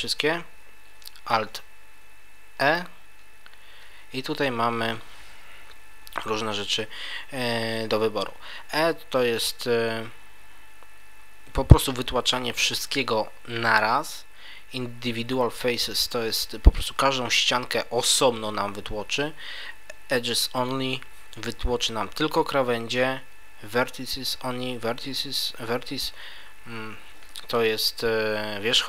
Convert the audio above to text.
wszystkie, Alt E i tutaj mamy różne rzeczy do wyboru. E to jest po prostu wytłaczanie wszystkiego naraz. Individual faces to jest po prostu każdą ściankę osobno nam wytłoczy. Edges only wytłoczy nam tylko krawędzie. Vertices only, vertice to jest wierzchołek.